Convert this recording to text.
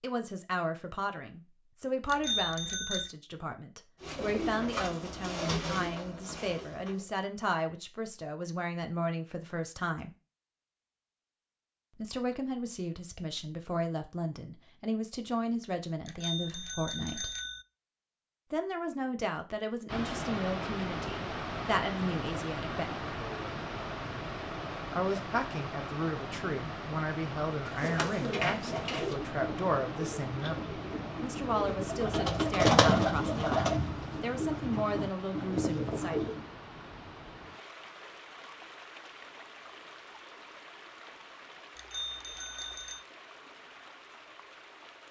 It was his hour for pottering, so he pottered round to the postage department, where he found the old Italian eyeing with disfavour a new satin tie which Bristow was wearing that morning for the first time. Mr. Wickham had received his commission before he left London, and he was to join his regiment at the end of a fortnight. Then there was no doubt that it was an interesting little community, that of the New Asiatic Bank. I was hacking at the root of a tree when I beheld an iron ring fastened to a trap-door of the same metal. Mr. Waller was still sitting staring out across the aisle. There was something more than a little gruesome in the sight of him.